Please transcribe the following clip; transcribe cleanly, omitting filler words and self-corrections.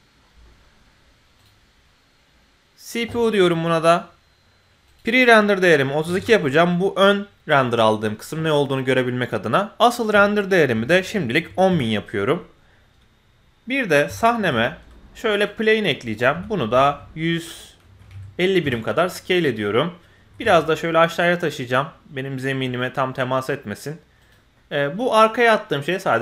CPU diyorum buna da. Pre-render değerimi 32 yapacağım. Bu ön render aldığım kısım ne olduğunu görebilmek adına. Asıl render değerimi de şimdilik 10.000 yapıyorum. Bir de sahneme şöyle plane ekleyeceğim. Bunu da 150 birim kadar scale ediyorum. Biraz da şöyle aşağıya taşıyacağım. Benim zeminime tam temas etmesin. Bu arkaya attığım şey sadece